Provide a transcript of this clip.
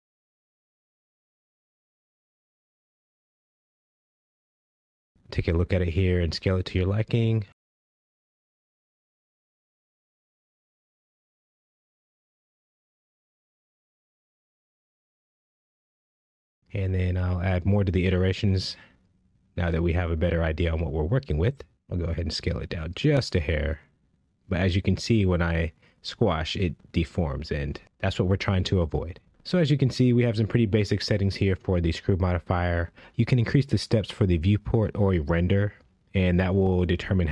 Take a look at it here and scale it to your liking. And then I'll add more to the iterations now that we have a better idea on what we're working with. I'll go ahead and scale it down just a hair. But as you can see, when I squash, it deforms, and that's what we're trying to avoid. So as you can see, we have some pretty basic settings here for the screw modifier. You can increase the steps for the viewport or a render, and that will determine